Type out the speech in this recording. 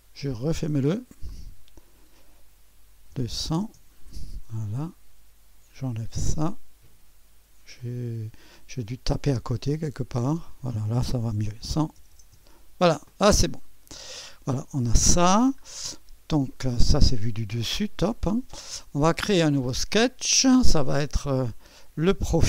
Je referme-le. 200. Voilà. J'enlève ça. J'ai dû taper à côté quelque part. Voilà, là ça va mieux. 100. Voilà, là c'est bon. Voilà, on a ça. Donc ça c'est vu du dessus, top. Hein. On va créer un nouveau sketch. Ça va être le profil.